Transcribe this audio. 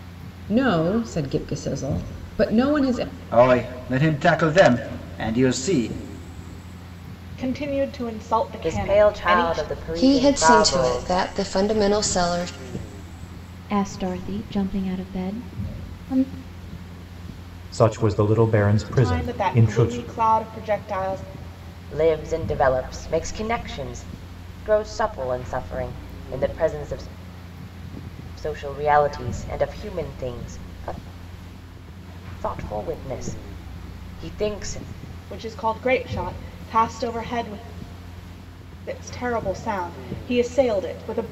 No, said Ghip Ghisizzle, but no one has... Oi, let him tackle them, and you'll see. Continued to insult the canon. Pale child of the Parisian. He had seen to it that the fundamental sellers... asked Dorothy, jumping out of bed. Such was the little Baron's prison in Trutz. Cloud of projectiles lives and develops, makes connections, grows supple in suffering, in the presence of social realities and of human things, a thoughtful witness. He thinks, which is called grape shot, passed overhead with its terrible sound. He assailed it with a